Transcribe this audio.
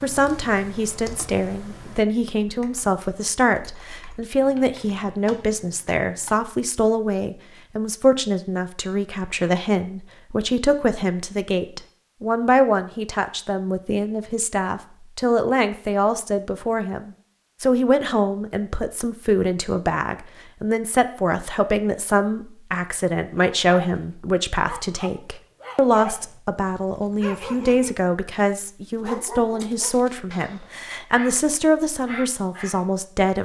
For some time he stood staring. Then he came to himself with a start, and feeling that he had no business there, softly stole away, and was fortunate enough to recapture the hen, which he took with him to the gate. One by one he touched them with the end of his staff, till at length they all stood before him. So he went home and put some food into a bag, and then set forth, hoping that some accident might show him which path to take. He lost a battle only a few days ago because you had stolen his sword from him, and the sister of the sun herself is almost dead of